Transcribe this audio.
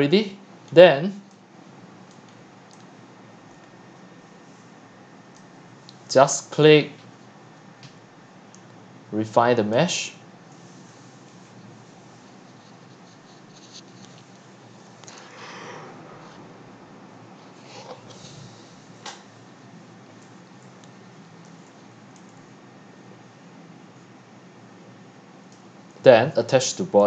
Ready? Then just click refine the mesh. Then attach to body.